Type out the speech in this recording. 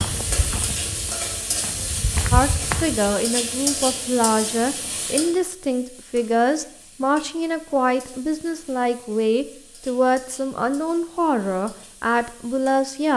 Arched figure in a group of larger, indistinct figures marching in a quite businesslike way towards some unknown horror at Bulla's yard.